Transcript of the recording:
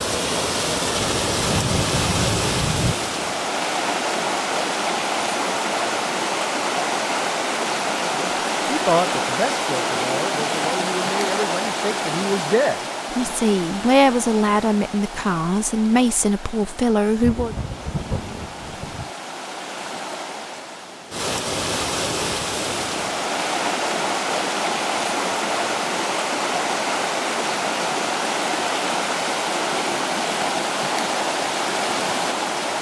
Thought that the best joke of all was the way he made everybody think that he was dead. You see, Blair was a lad I met in the cars, and Mason a poor fellow who was...